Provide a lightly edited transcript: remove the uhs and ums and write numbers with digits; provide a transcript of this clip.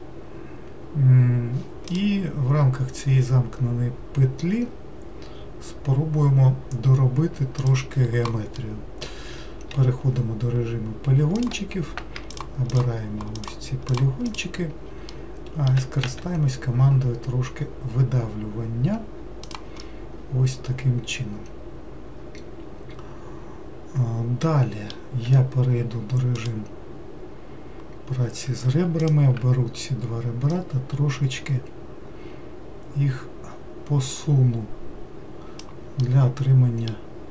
І в рамках цієї замкненої петлі спробуємо доробити трошки геометрію. Переходимо до режиму полігончиків, обираємо ось ці полігончики, і скористаємось командою трошки видавлювання ось таким чином. Далі я перейду до режиму праці з ребрами, оберу ці два ребра та трошечки їх посуну для отримання